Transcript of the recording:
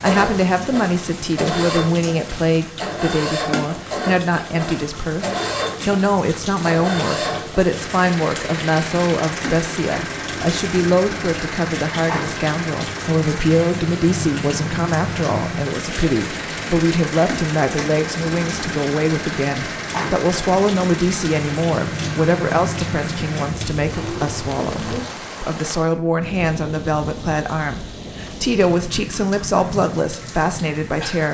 I happened to have the money, said Tito, who had been winning at play the day before, and had not emptied his purse. No, it's not my own work, but it's fine work, of Maso of Brescia. I should be loath for it to cover the heart of a scoundrel. However, Piero de' Medici wasn't come after all, and it was a pity, for we'd have left him neither legs nor wings to go away with again. But we'll swallow no Medici any more, whatever else the French king wants to make us swallow. Of the soiled worn hands on the velvet-clad arm. Tito, with cheeks and lips all bloodless, fascinated by terror,